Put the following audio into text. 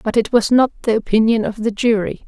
but it was not the opinion of the jury.